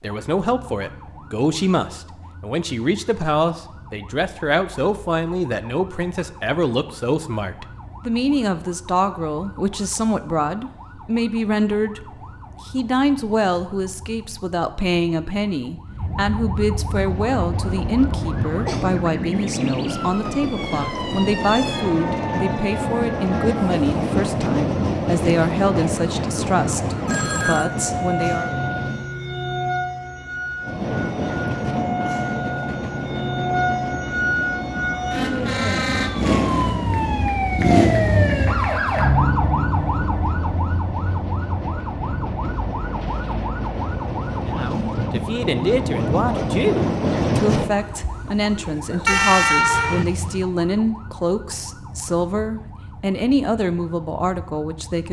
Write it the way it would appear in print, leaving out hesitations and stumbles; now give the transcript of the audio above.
There was no help for it. Go she must. And when she reached the palace, they dressed her out so finely that no princess ever looked so smart. The meaning of this doggerel, which is somewhat broad, may be rendered, "He dines well who escapes without paying a penny, and who bids farewell to the innkeeper by wiping his nose on the tablecloth. When they buy food, they pay for it in good money the first time, as they are held in such distrust. But when they are..." To feed and litter and water too. To effect an entrance into houses when they steal linen, cloaks, silver, and any other movable article which they can